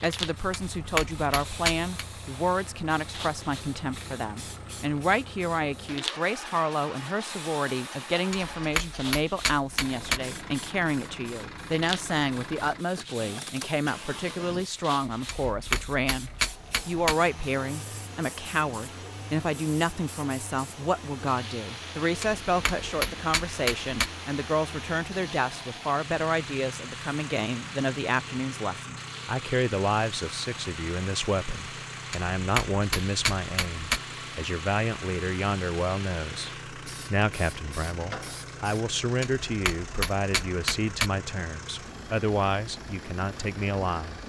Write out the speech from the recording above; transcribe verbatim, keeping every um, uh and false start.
As for the persons who told you about our plan, words cannot express my contempt for them. And right here I accuse Grace Harlow and her sorority of getting the information from Mabel Allison yesterday and carrying it to you. They now sang with the utmost glee and came out particularly strong on the chorus, which ran, "You are right, Perry. I'm a coward. And if I do nothing for myself, what will God do?" The recess bell cut short the conversation, and the girls returned to their desks with far better ideas of the coming game than of the afternoon's lesson. I carry the lives of six of you in this weapon, and I am not one to miss my aim, as your valiant leader yonder well knows. Now, Captain Bramble, I will surrender to you, provided you accede to my terms. Otherwise, you cannot take me alive.